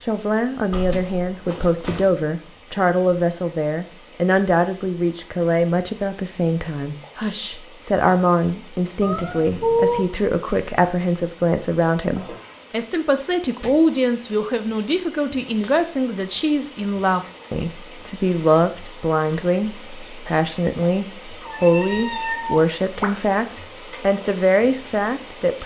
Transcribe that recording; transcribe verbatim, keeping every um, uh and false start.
Chauvelin, on the other hand, would post to Dover, charter a vessel there, and undoubtedly reach Calais much about the same time. "Hush!" said Armand instinctively, as he threw a quick, apprehensive glance around him. "A sympathetic audience will have no difficulty in guessing that she is in love." To be loved blindly, passionately, wholly, worshipped in fact, and the very fact that